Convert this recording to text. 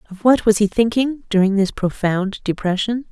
Of what was he thinking during this profound depression?